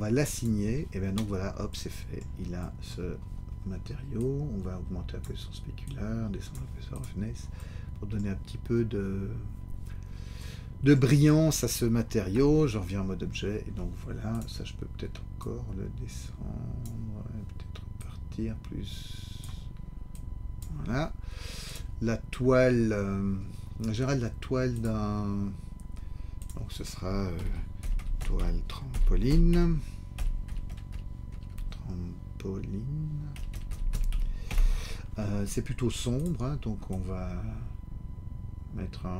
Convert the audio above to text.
On va l'assigner, et bien donc voilà, hop, c'est fait. Il a ce matériau, on va augmenter un peu son spéculaire, descendre un peu sa roughness, pour donner un petit peu de brillance à ce matériau. Je reviens en mode objet, et donc voilà, ça je peux peut-être encore le descendre, peut-être partir plus. Voilà. La toile, en général la toile d'un... Donc ce sera toile trampoline. C'est plutôt sombre, hein, donc on va mettre un